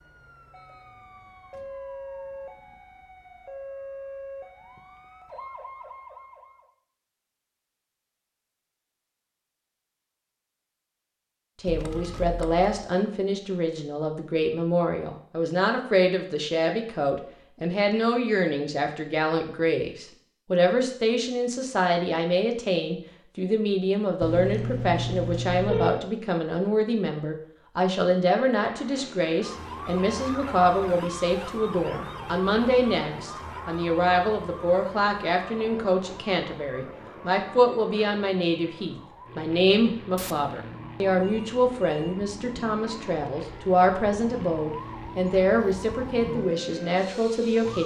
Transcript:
Table we spread the last unfinished original of the great memorial. I was not afraid of the shabby coat and had no yearnings after gallant graves. Whatever station in society I may attain through the medium of the learned profession of which I am about to become an unworthy member, I shall endeavor not to disgrace, and Mrs. Micawber will be safe to adorn. On Monday next, on the arrival of the 4 o'clock afternoon coach at Canterbury, my foot will be on my native heath. My name, Micawber. Our mutual friend, Mr. Thomas Traddles, to our present abode, and there reciprocate the wishes natural to the occasion.